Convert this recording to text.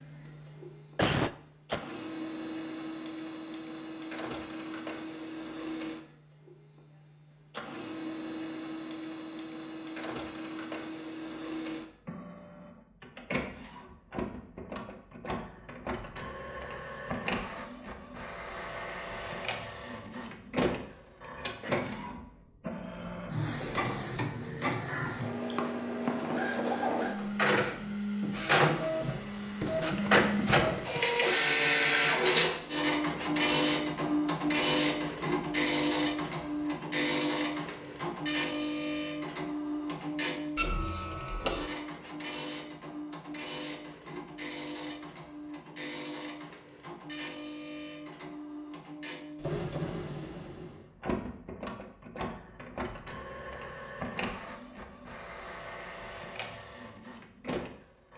(no speech)